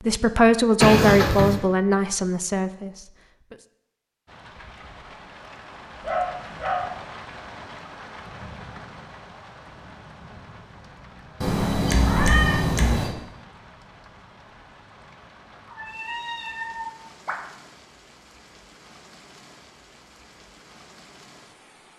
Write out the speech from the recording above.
This proposal was all very plausible and nice on the surface, but